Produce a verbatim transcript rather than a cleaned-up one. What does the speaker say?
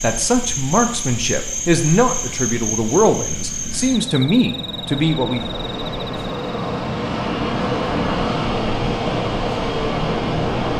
That such marksmanship is not attributable to whirlwinds seems to me to be what we...